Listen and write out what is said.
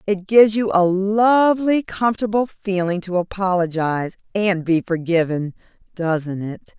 It gives you a lovely, comfortable feeling to apologize and be forgiven, doesn't it?